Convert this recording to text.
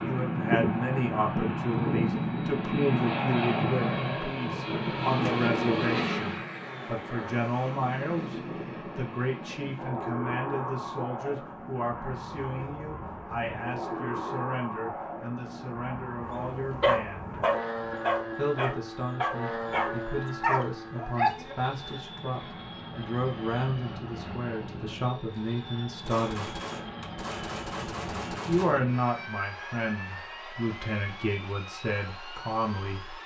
had many opportunities to prove that you would live in peace on the reservation. But for General Miles, the great chief in command of the soldiers who are pursuing you, I ask your surrender and the surrender of all your band." Filled with astonishment, he put his horse upon its fastest trot and drove round into the square to the shop of Nathan Stoddard. "You are not my friend," Lieutenant Gatewood said calmly.